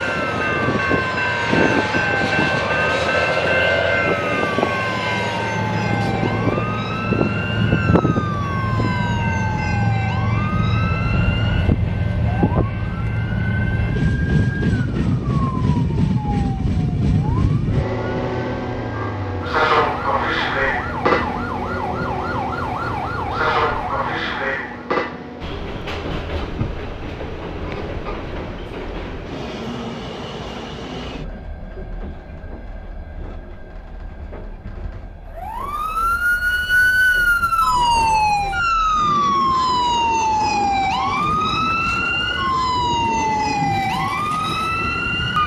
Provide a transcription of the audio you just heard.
(no speech)